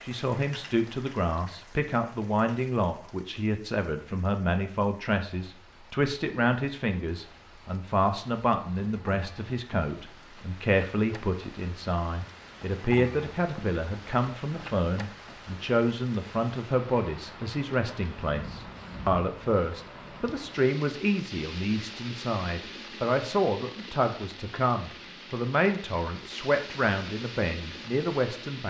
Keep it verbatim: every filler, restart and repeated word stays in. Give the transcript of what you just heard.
She saw him stoop to the grass, pick up the winding lock which he had severed from her manifold tresses, twist it round his fingers, unfasten a button in the breast of his coat, and carefully put it inside. It appeared that a caterpillar had come from the fern and chosen the front of her bodice as his resting place. While at first, for the stream was easy on the eastern side, but I saw that the tug was to come, for the main torrent swept round in a bend near the western bank